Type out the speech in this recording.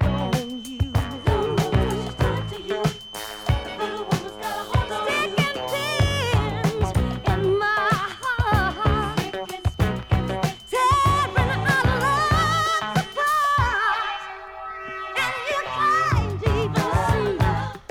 (no speech)